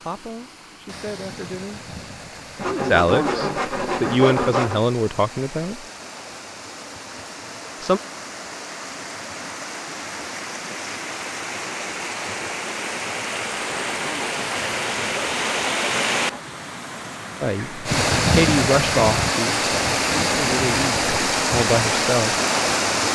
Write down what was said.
Papa, she said after dinner. Is Alex that you and Cousin Helen were talking about? Katie rushed off to all by herself.